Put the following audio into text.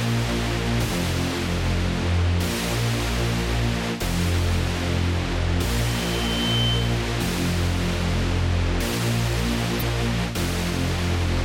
(no speech)